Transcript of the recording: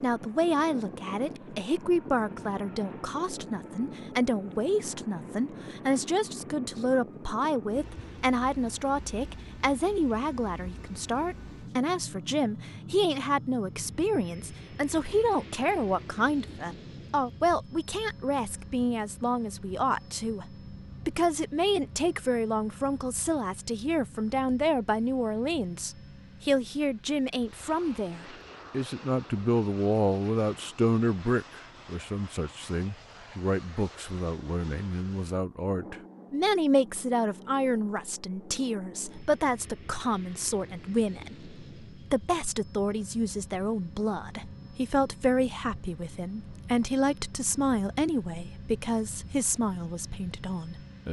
Now, the way I look at it, a hickory bark ladder don't cost nothing, and don't waste nothing, and it's just as good to load up a pie with and hide in a straw tick as any rag ladder you can start. And as for Jim, he ain't had no experience, and so he don't care what kind of it. Oh, well, we can't risk being as long as we ought to, because it mayn't take very long for Uncle Silas to hear from down there by New Orleans. He'll hear Jim ain't from there. Is it not to build a wall without stone or brick, or some such thing, to write books without learning and without art? Many makes it out of iron rust and tears, but that's the common sort and women. The best authorities uses their own blood. He felt very happy with him, and he liked to smile anyway, because his smile was painted on.